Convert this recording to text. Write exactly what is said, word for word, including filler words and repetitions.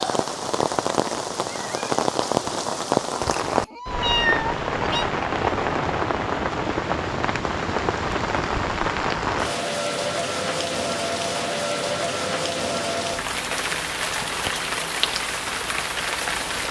(no speech)